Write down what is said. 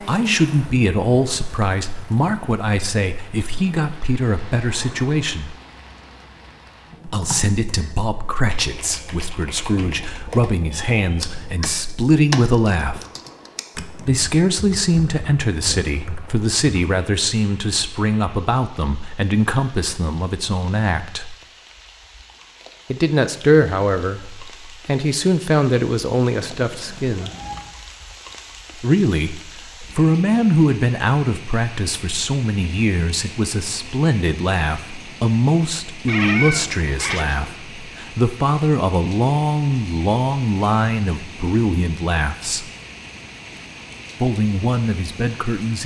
I shouldn't be at all surprised, mark what I say, if he got Peter a better situation. I'll send it to Bob Cratchit's, whispered Scrooge, rubbing his hands and splitting with a laugh. They scarcely seemed to enter the city, for the city rather seemed to spring up about them and encompass them of its own act. It did not stir, however, and he soon found that it was only a stuffed skin. Really, for a man who had been out of practice for so many years, it was a splendid laugh, a most illustrious laugh, the father of a long, long line of brilliant laughs. Folding one of his bed curtains